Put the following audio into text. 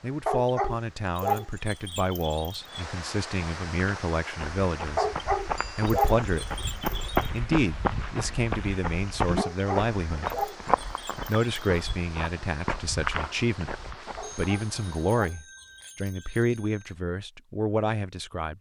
They would fall upon a town unprotected by walls and consisting of a mere collection of villages, and would plunder it. Indeed, this came to be the main source of their livelihood. No disgrace being yet attached to such an achievement, but even some glory, during the period we have traversed, were what I have described.